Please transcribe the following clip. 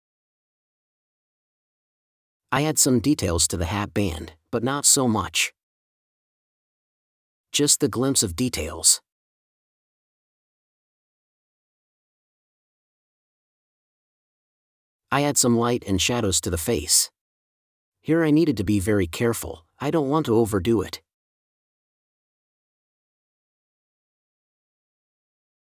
I add some details to the hat band, but not so much. Just the glimpse of details. I add some light and shadows to the face. Here I needed to be very careful, I don't want to overdo it.